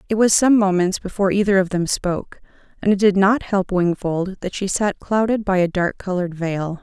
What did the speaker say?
It was some moments before either of them spoke, and it did not help Wingfold that she sat clouded by a dark-colored veil.